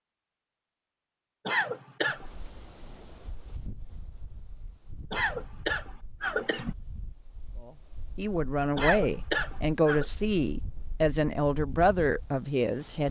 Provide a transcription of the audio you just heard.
He would run away and go to sea, as an elder brother of his had